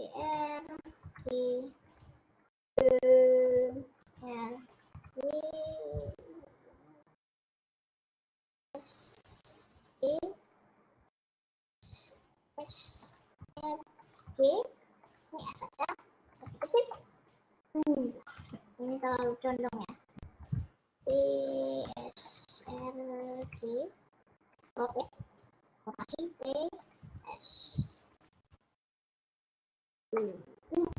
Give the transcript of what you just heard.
ini S saja lebih kecil. Ini terlalu condong ya. PSRG rotate rotasi PS